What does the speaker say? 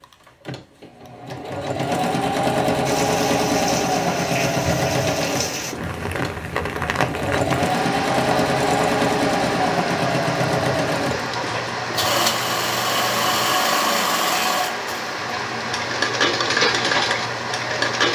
(no speech)